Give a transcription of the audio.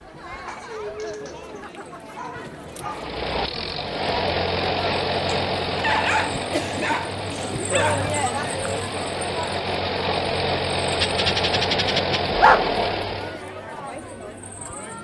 (no speech)